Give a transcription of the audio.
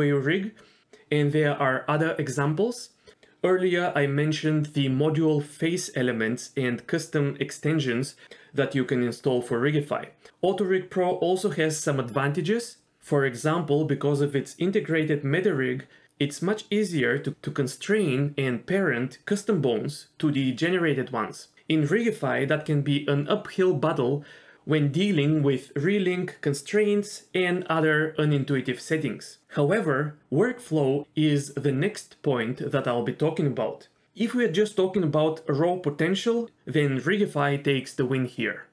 your rig, and there are other examples. Earlier I mentioned the module face elements and custom extensions that you can install for Rigify. Autorig Pro also has some advantages. For example, because of its integrated MetaRig, it's much easier to constrain and parent custom bones to the generated ones. In Rigify, that can be an uphill battle when dealing with relink constraints and other unintuitive settings. However, workflow is the next point that I'll be talking about. If we are just talking about raw potential, then Rigify takes the win here.